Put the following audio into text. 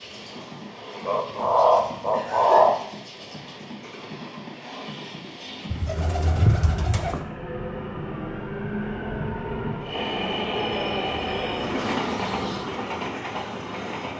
(no speech)